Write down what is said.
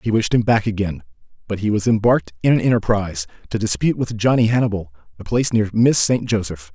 He wished him back again, but he was embarked in an enterprise to dispute with Johnny Hannibal the place near Miss St. Joseph.